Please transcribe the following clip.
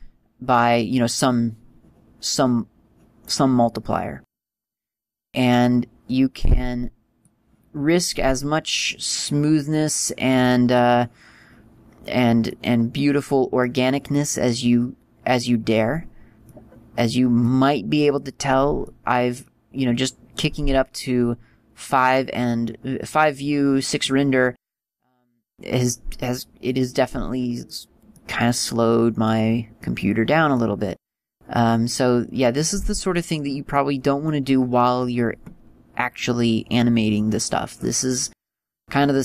by, you know, some multiplier. And you can risk as much smoothness and beautiful organicness as you dare. As you might be able to tell, I've, you know, just kicking it up to 5 view, 6 render, it is definitely kind of slowed my computer down a little bit. So yeah, this is the sort of thing that you probably don't want to do while you're actually animating the stuff. This is kind of the